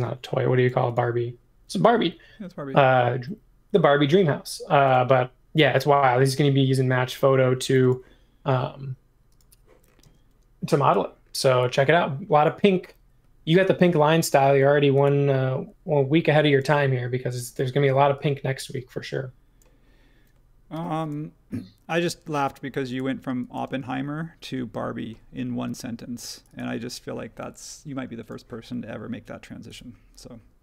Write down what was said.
not a toy. What do you call a Barbie? It's a Barbie. Yeah, it's Barbie. The Barbie dream house. But yeah, it's wild. He's going to be using Match Photo to model it. So check it out. A lot of pink. You got the pink line style. You're already one week ahead of your time here because there's going to be a lot of pink next week for sure. I just laughed because you went from Oppenheimer to Barbie in one sentence. And I just feel like you might be the first person to ever make that transition. So